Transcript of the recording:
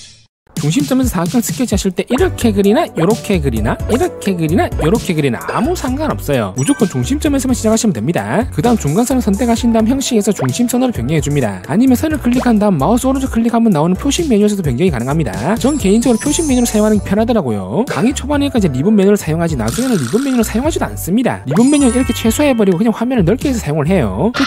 중심점에서 사각형 스케치 하실 때 이렇게 그리나 이렇게 그리나 이렇게 그리나 이렇게 그리나 아무 상관없어요. 무조건 중심점에서만 시작하시면 됩니다. 그 다음 중간선을 선택하신 다음 형식에서 중심선으로 변경해줍니다. 아니면 선을 클릭한 다음 마우스 오른쪽 클릭하면 나오는 표식 메뉴에서도 변경이 가능합니다. 전 개인적으로 표식 메뉴를 사용하는 게 편하더라고요. 강의 초반에니까 이제 리본 메뉴를 사용하지 나중에는 리본 메뉴를 사용하지도 않습니다. 리본 메뉴는 이렇게 최소화해버리고 그냥 화면을 넓게 해서 사용을 해요. 그